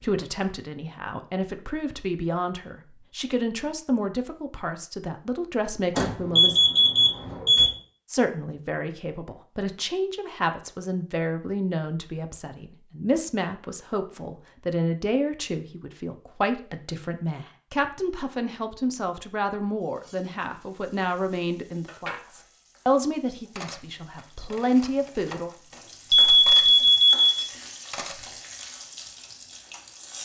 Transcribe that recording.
She would attempt it anyhow, and if it proved to be beyond her, she could entrust the more difficult parts to that little dressmaker whom Elizabeth certainly very capable. But a change of habits was invariably known to be upsetting, and Miss Mapp was hopeful that in a day or two he would feel quite a different man. Captain Puffin helped himself to rather more than half of what now remained in the flask. Tells me that he thinks we shall have plenty of food.